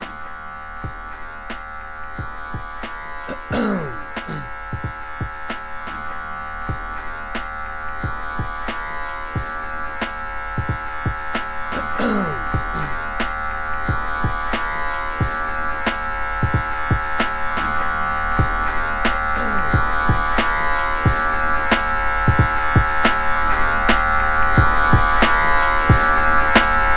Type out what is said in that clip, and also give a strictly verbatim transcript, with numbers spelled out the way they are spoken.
(no speech)